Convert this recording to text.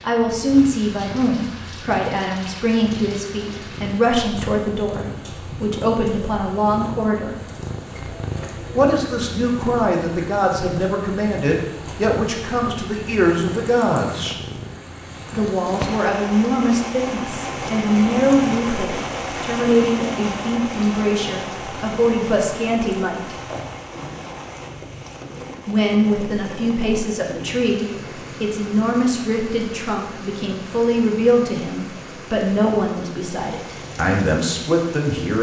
"I will soon see by whom," cried Adam, springing to his feet and rushing toward the door, which opened upon a long corridor. "What is this new cry that the gods have never commanded, yet which comes to the ears of the gods?" The walls were of enormous thickness, and a narrow loophole, terminating a deep embrasure, afforded but scanty light. When within a few paces of the tree, its enormous rifted trunk became fully revealed to him, but no one was beside it. "Find them, split them here